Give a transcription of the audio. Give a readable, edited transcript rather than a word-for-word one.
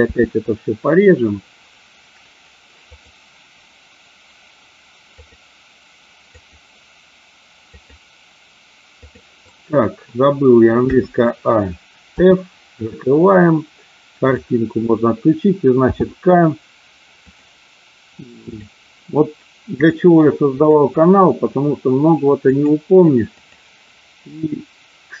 Опять это все порежем. Так, забыл я английское А, F, закрываем. Картинку можно отключить, и значит К. Вот для чего я создавал канал, потому что многого-то не упомнишь. И, к